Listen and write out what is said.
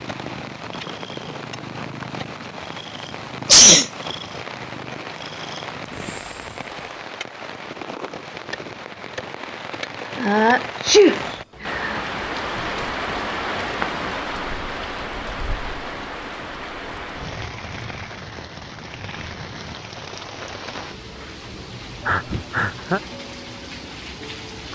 Shoot!